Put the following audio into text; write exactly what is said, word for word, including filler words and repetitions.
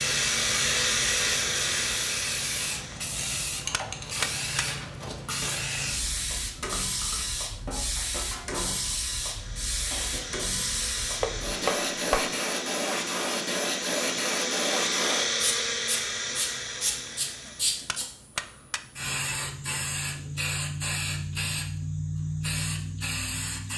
(no speech)